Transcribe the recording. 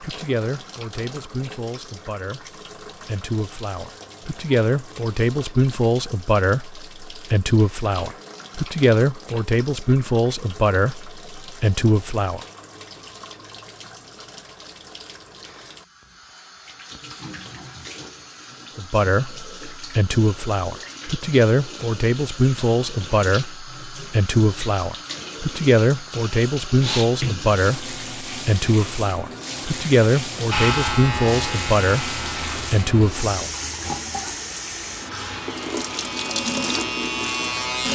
Put together 4 tablespoonfuls of butter and 2 of flour. Put together 4 tablespoonfuls of butter and 2 of flour. Put together 4 tablespoonfuls of butter and 2 of flour. Butter and 2 of flour. Put together 4 tablespoonfuls of butter and 2 of flour. Put together 4 tablespoonfuls of butter and 2 of flour. Put together 4 tablespoonfuls of butter and 2 of flour.